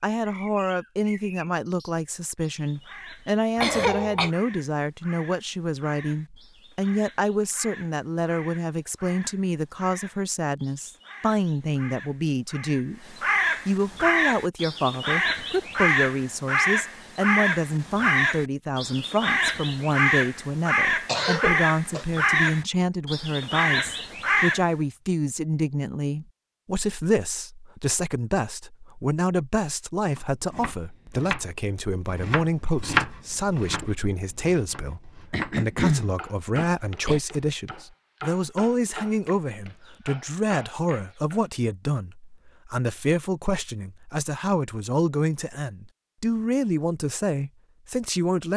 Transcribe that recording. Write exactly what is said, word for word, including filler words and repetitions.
I had a horror of anything that might look like suspicion, and I answered that I had no desire to know what she was writing, and yet I was certain that letter would have explained to me the cause of her sadness. Fine thing that will be to do. You will fall out with your father, cripple your resources, and one doesn't find thirty thousand francs from one day to another. And Prudence appeared to be enchanted with her advice, which I refused indignantly. What if this, the second best, were now the best life had to offer? The letter came to him by the morning post, sandwiched between his tailor's bill and the catalogue of rare and choice editions. There was always hanging over him the dread horror of what he had done, and the fearful questioning as to how it was all going to end. Do you really want to say, since you won't let